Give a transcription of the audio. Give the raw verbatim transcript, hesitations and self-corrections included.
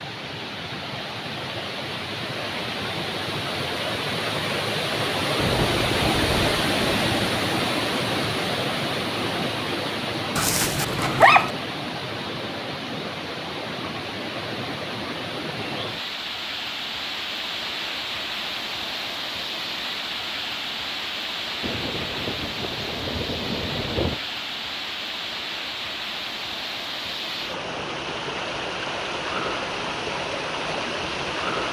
(no speech)